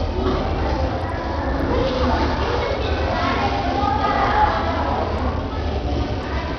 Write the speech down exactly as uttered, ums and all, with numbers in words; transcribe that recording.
(no speech)